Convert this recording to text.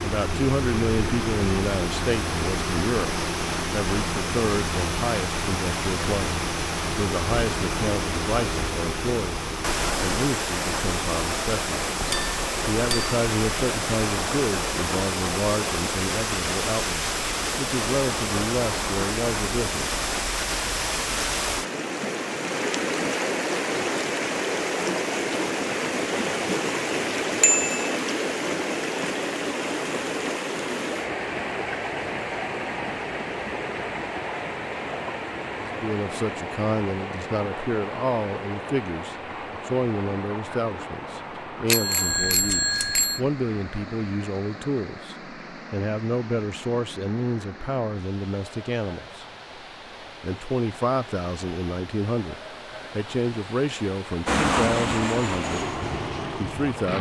About 200 million people in the United States and Western Europe have reached the third or highest industrial plane, with the highest mechanical devices are employed, and industry becomes highly specialized. The advertising of certain kinds of goods involves a large and inevitable outlet, which is relatively less for a larger business. Being of such a kind that it does not appear at all in the figures showing the number of establishments and of employees. 1 billion people use only tools and have no better source and means of power than domestic animals, and 25,000 in 1900, a change of ratio from 2,100 to 3,000.